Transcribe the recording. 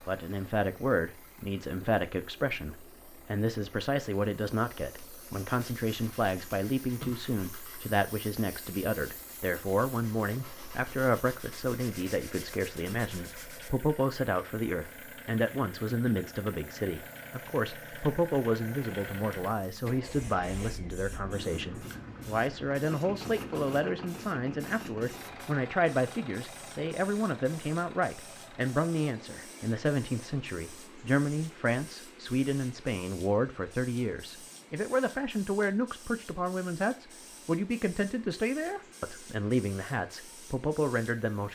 But an emphatic word needs emphatic expression, and this is precisely what it does not get, when concentration flags by leaping too soon to that which is next to be uttered. Therefore, one morning, after a breakfast so dainty that you could scarcely imagine, Popopo set out for the earth, and at once was in the midst of a big city. Of course, Popopo was invisible to mortal eyes, so he stood by and listened to their conversation. "Why, sir, I done a whole slate full of letters and signs, and afterward, when I tried by figures, they every one of them came out right, and brung the answer. In the 17th century, Germany, France, Sweden, and Spain warred for 30 years. If it were the fashion to wear nooks perched upon women's hats, would you be contented to stay there?" And leaving the hats, Popopo rendered them most